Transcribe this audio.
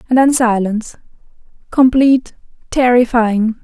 and then silence. Complete, terrifying